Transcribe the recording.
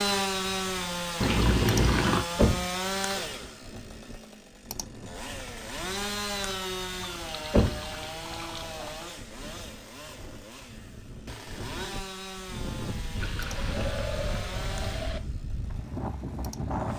(no speech)